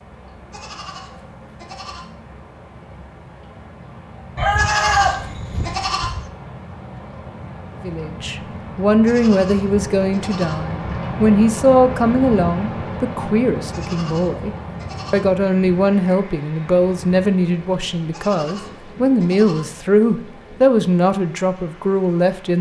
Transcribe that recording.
Village, wondering whether he was going to die, when he saw coming along the queerest looking boy. I got only one helping and the bowls never needed washing because, when the meal was through, there was not a drop of gruel left in